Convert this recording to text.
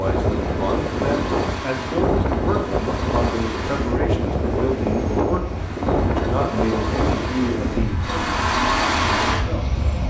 Utilizing a fund that has already working on the preparations for building or work, which are not made in any view of the no.